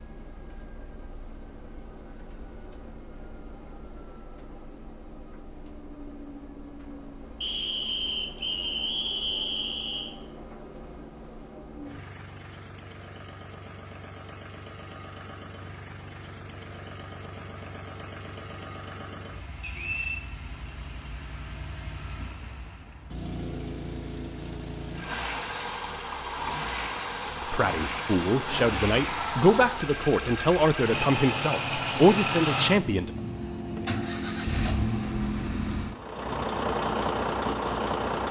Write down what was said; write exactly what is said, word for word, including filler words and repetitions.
Pratty fool, shouted the knight. Go back to the court and tell Arthur to come himself, or to send a champion to...